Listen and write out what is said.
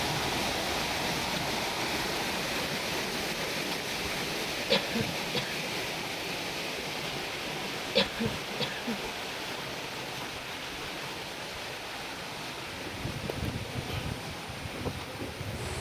(no speech)